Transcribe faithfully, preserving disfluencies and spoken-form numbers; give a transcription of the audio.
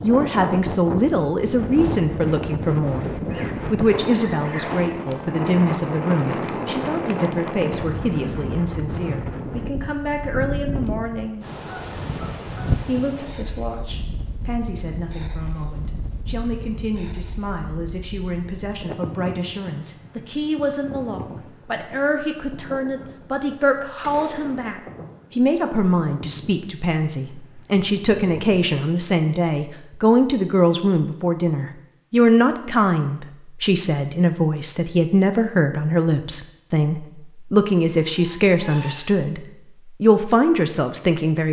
Your having so little is a reason for looking for more. With which Isabel was grateful for the dimness of the room. She felt as if her face were hideously insincere. We can come back early in the morning. He looked at his watch. Pansy said nothing for a moment. She only continued to smile as if she were in possession of a bright assurance. The key was in the lock, but ere he could turn it, Buddy Birk hauled him back. He made up her mind to speak to Pansy, and she took an occasion on the same day, going to the girl's room before dinner. "You are not kind," she said in a voice that he had never heard on her lips, thing, looking as if she scarce understood. "You'll find yourselves thinking very